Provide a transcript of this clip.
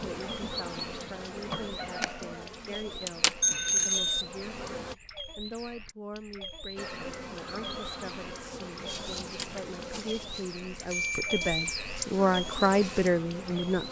Latency found Charlie St. Augustine very ill, with a most severe cold, and though I bore me bravely, my uncle discovered it soon, when, despite my piteous pleadings, I was put to bed, where I cried bitterly, and did not